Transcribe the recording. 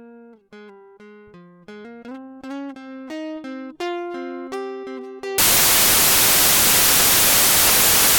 (no speech)